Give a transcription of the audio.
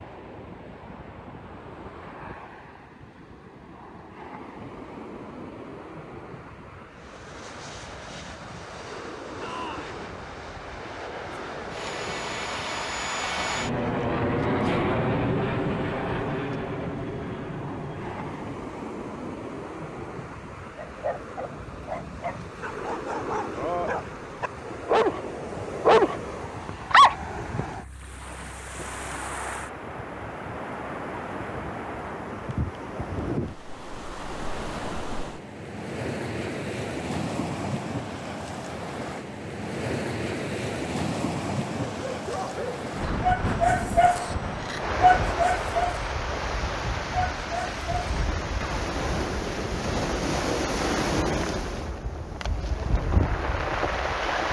(no speech)